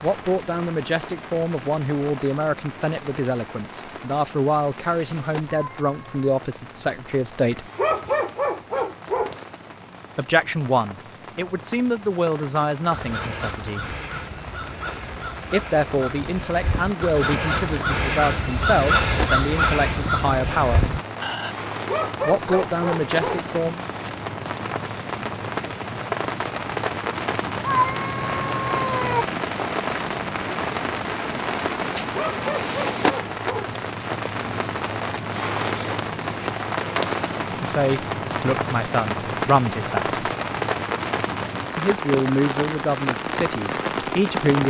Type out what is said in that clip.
Watt brought down the majestic form of one who awed the American Senate with his eloquence, and after a while carried him home dead drunk from the office of the Secretary of State. Objection 1. It would seem that the will desires nothing of necessity. If, therefore, the intellect and will be considered with regard to themselves, then the intellect is the higher power. Watt brought down the majestic form... say, "Look, my son, rum did that." His rule moves all the governors of cities, each of whom